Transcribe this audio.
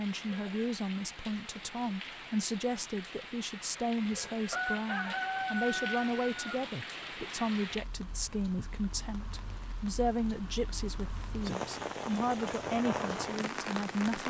mention her views on this point to Tom and suggested that he should stain his face brown and they should run away together, but Tom rejected the scheme with contempt, observing that gypsies were thieves and hardly got anything to eat and had nothing